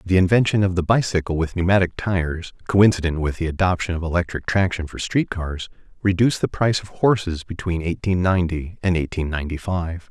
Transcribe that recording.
The invention of the bicycle with pneumatic tires, coincident with the adoption of electric traction for streetcars, reduced the price of horses between 1890 and 1895.